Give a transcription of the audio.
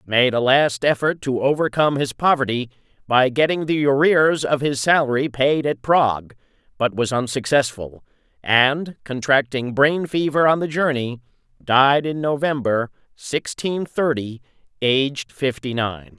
made a last effort to overcome his poverty by getting the arrears of his salary paid at Prague, but was unsuccessful, and, contracting brain fever on the journey, died in November 1630, aged 59.